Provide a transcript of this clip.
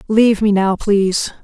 Leave me now, please.